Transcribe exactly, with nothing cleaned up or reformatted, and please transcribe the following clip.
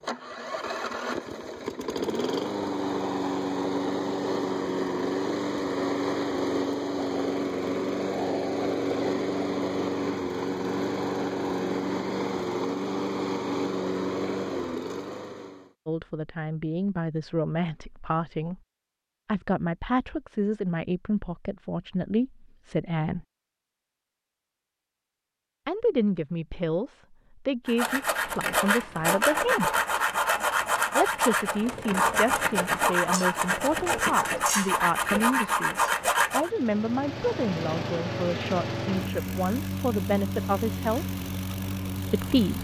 For the time being by this romantic parting. "I've got my patchwork scissors in my apron pocket, fortunately," said Anne. "And they didn't give me pills. They gave me flies on the side of the head." Electricity seems destined to play a most important part in the arts and industry. I remember my brother-in-law going for a short sea trip once for the benefit of his health. It feeds